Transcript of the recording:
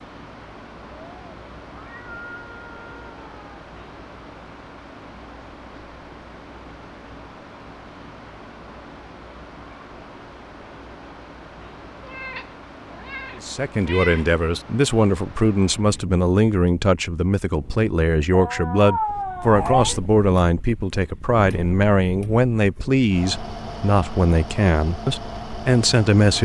Second to your endeavors, this wonderful prudence must have been a lingering touch of the mythical plate layer's Yorkshire blood, for across the borderline people take a pride in marrying when they please, not when they can, and sent a message